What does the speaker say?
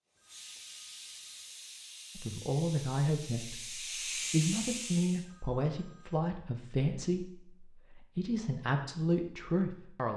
Of all that I have met, is not a mere poetic flight of fancy, it is an absolute truth.